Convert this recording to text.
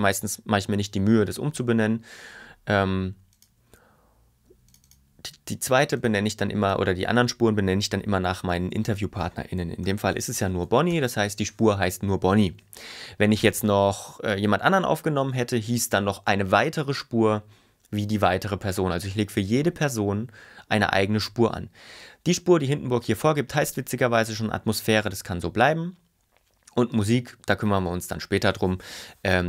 Meistens mache ich mir nicht die Mühe, das umzubenennen. Die zweite benenne ich dann immer, oder die anderen Spuren benenne ich dann immer nach meinen InterviewpartnerInnen. In dem Fall ist es ja nur Bonnie, das heißt, die Spur heißt nur Bonnie. Wenn ich jetzt noch jemand anderen aufgenommen hätte, hieß dann noch eine weitere Spur wie die weitere Person. Also ich lege für jede Person eine eigene Spur an. Die Spur, die Hindenburg hier vorgibt, heißt witzigerweise schon Atmosphäre, das kann so bleiben. Und Musik, da kümmern wir uns dann später drum.